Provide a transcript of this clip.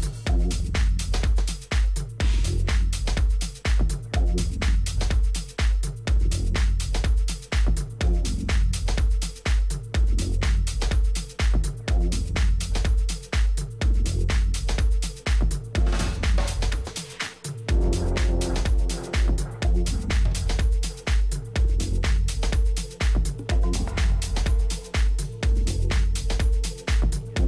(no speech)